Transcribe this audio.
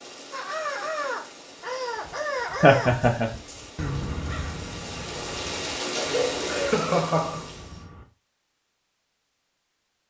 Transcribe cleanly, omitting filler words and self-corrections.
(no speech)